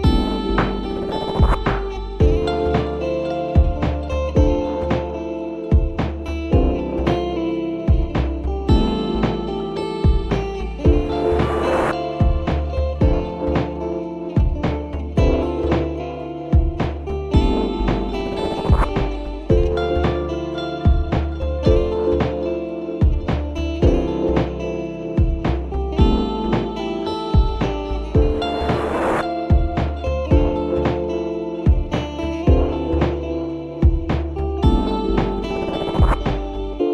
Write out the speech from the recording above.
(no speech)